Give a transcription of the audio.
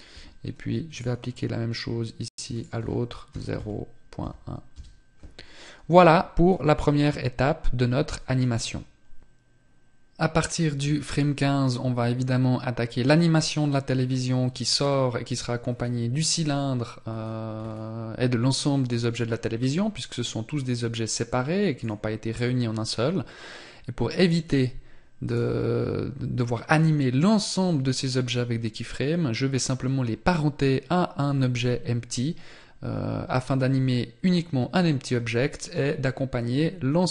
Et puis je vais appliquer la même chose ici à l'autre, 0.1. Voilà pour la première étape de notre animation. À partir du frame 15, on va évidemment attaquer l'animation de la télévision qui sort et qui sera accompagnée du cylindre et de l'ensemble des objets de la télévision, puisque ce sont tous des objets séparés et qui n'ont pas été réunis en un seul. Et pour éviter de devoir animer l'ensemble de ces objets avec des keyframes, je vais simplement les parenter à un objet empty afin d'animer uniquement un empty object et d'accompagner l'ensemble